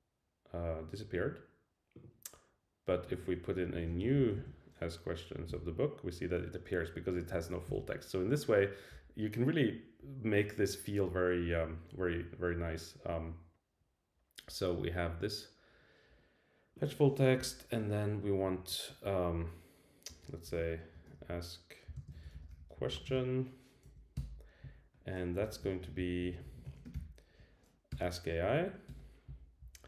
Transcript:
disappeared. But if we put in a new Ask Questions of the book, we see that it appears because it has no full text. So in this way, you can really make this feel very, very nice. So we have this fetch full text, and then we want, let's say, ask question, and that's going to be Ask AI.